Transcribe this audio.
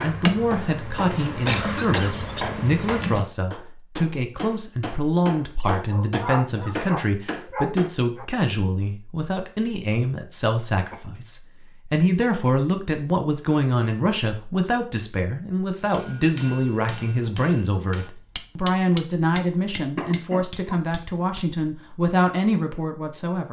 As the war had caught him in the service, Nicholas Rostóv took a close and prolonged part in the defense of his country, but did so casually, without any aim at self-sacrifice, and he therefore looked at what was going on in Russia without despair and without dismally racking his brains over it. Bryan was denied admission and forced to come back to Washington without any report whatsoever.